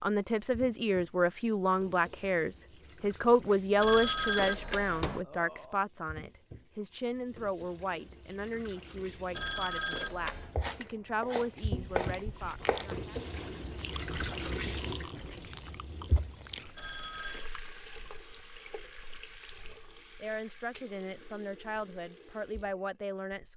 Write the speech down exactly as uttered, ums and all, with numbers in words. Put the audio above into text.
On the tips of his ears were a few long black hairs. His coat was yellowish to reddish brown, with dark spots on it. His chin and throat were white, and underneath he was white spotted with black. He can travel with ease where Reddy Fox cannot catch him. They are instructed in it from their childhood, partly by what they learn at school.